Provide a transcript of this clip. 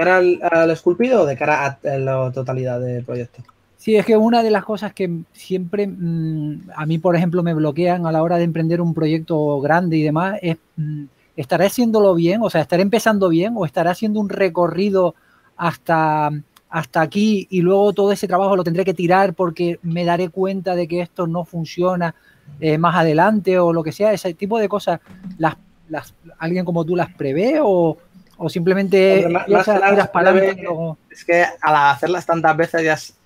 ¿Cara al esculpido o de cara a la totalidad del proyecto? Sí, es que una de las cosas que siempre a mí, por ejemplo, me bloquean a la hora de emprender un proyecto grande y demás es ¿estaré haciéndolo bien? O sea, ¿estaré empezando bien o estaré haciendo un recorrido hasta aquí y luego todo ese trabajo lo tendré que tirar porque me daré cuenta de que esto no funciona más adelante o lo que sea? Ese tipo de cosas, ¿alguien como tú las prevé o simplemente tiras para adelante? Es que al hacerlas tantas veces